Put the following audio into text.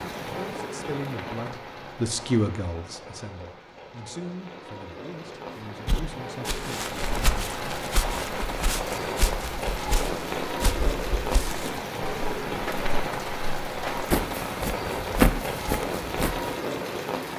Spilling of blood, the skewer gulls assemble, and soon, from the east, there is a gruesome substance.